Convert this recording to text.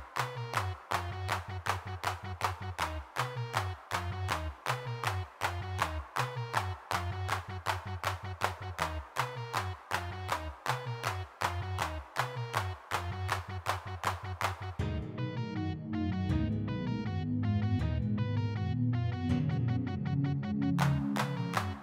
(no speech)